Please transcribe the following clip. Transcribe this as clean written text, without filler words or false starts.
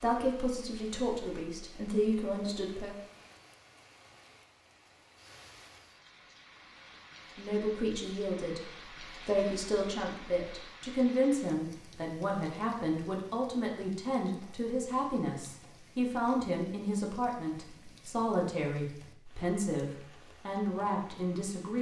Thalcave positively talked to the beast, and Tayuko understood The noble creature yielded, though he still champed a bit. To convince him that what had happened would ultimately tend to his happiness, he found him in his apartment, solitary, pensive, and wrapped in disagreement.